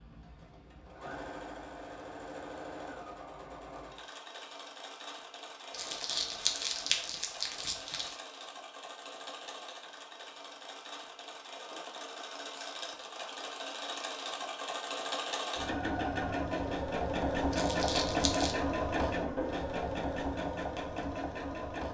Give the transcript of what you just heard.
(no speech)